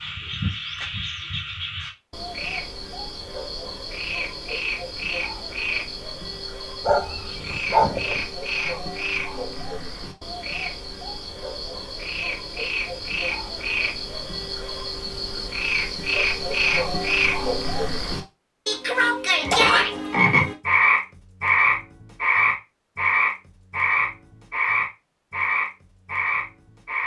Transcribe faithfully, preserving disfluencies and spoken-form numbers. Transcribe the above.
(no speech)